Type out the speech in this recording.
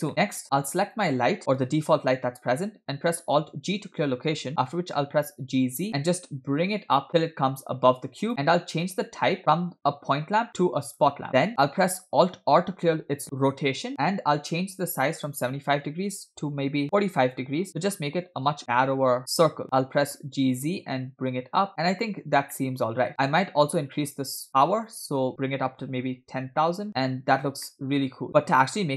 So next, I'll select my light or the default light that's present and press Alt-G to clear location, after which I'll press GZ and just bring it up till it comes above the cube, and I'll change the type from a point lamp to a spot lamp. Then I'll press Alt-R to clear its rotation, and I'll change the size from 75 degrees to maybe 45 degrees to just make it a much narrower circle. I'll press GZ and bring it up, and I think that seems alright. I might also increase this power, so bring it up to maybe 10,000, and that looks really cool. But to actually make